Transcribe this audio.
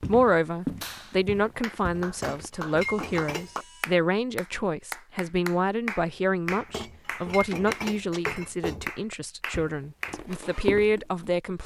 Moreover, they do not confine themselves to local heroes. Their range of choice has been widened by hearing much of what is not usually considered to interest children. With the period of their